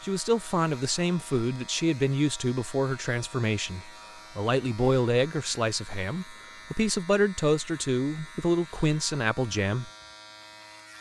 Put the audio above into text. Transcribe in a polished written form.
She was still fond of the same food that she had been used to before her transformation. A lightly boiled egg or slice of ham, a piece of buttered toast or two with a little quince and apple jam.